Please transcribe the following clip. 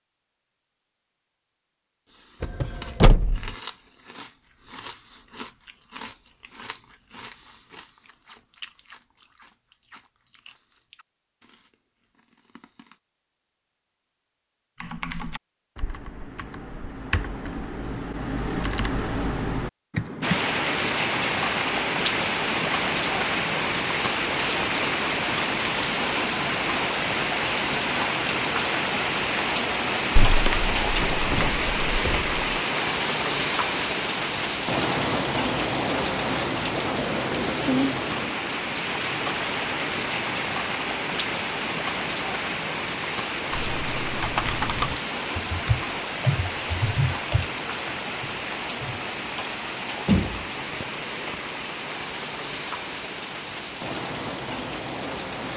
(no speech)